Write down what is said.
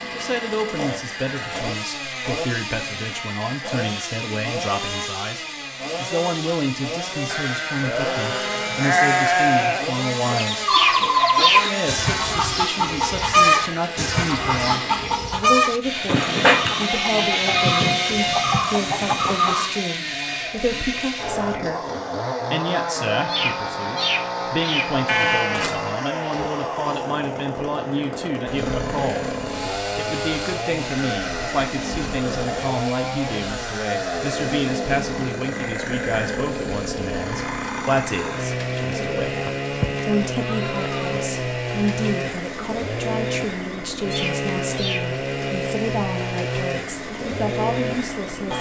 Two-sided openings is better performance, Porfiri Petrovic went on, turning his head away and dropping his eyes, as though unwilling to disconcert his former victim, and they saved his finger with final wires. Yes, such suspicions and such things cannot continue for long. A little way before him, he beheld the old woman seated near the front of the stream, with her peacock beside her. "And yet, sir," he pursued, "being acquainted with old Mr. Harmon, one would have thought it might have been polite in you, too, to give him a call. It would be a good thing for me, if I could see things in the calm light you do, Mr. Wade." Mr. Venus passively winking his weak eyes both at once demands, "What is, Mr. Wade?" So intently hard it was, indeed, that it caught at the dry tree near which Jason was now standing, and set it on a light blaze. He felt all the uselessness